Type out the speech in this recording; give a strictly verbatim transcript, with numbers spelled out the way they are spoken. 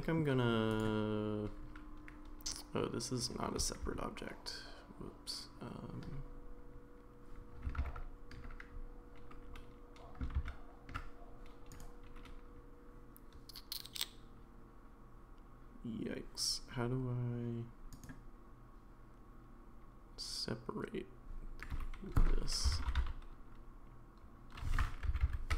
I'm gonna, oh, this is not a separate object. Whoops. Um, yikes. How do I separate this?